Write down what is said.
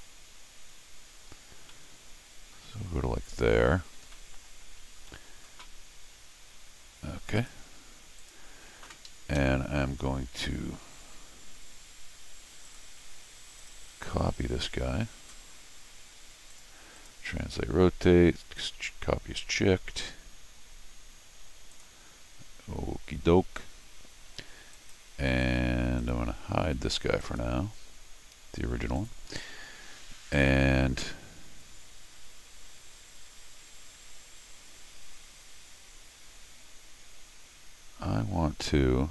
So we'll go to like there. Okay. And I'm going to copy this guy. Translate, rotate, copy is checked. Okie doke. And I'm going to hide this guy for now, the original one. And I want to